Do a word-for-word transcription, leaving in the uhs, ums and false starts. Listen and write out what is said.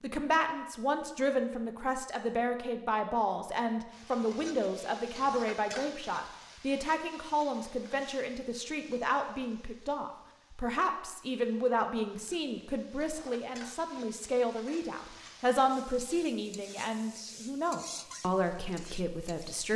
The combatants, once driven from the crest of the barricade by balls and from the windows of the cabaret by grapeshot, the attacking columns could venture into the street without being picked off. Perhaps, even without being seen, could briskly and suddenly scale the redoubt, as on the preceding evening, and who knows? All our camp kit without disturbance.